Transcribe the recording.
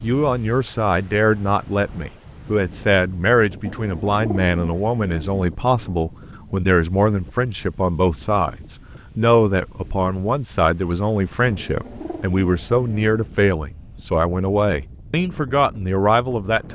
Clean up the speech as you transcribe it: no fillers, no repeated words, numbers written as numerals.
You on your side dared not let me, who had said marriage between a blind man and a woman is only possible when there is more than friendship on both sides. Know that upon one side there was only friendship, and we were so near to failing, so I went away. Clean forgotten the arrival of that